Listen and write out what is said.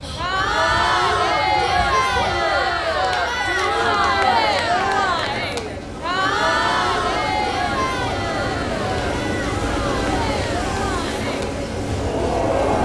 (no speech)